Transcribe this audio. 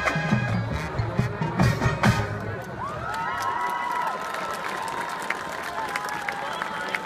(no speech)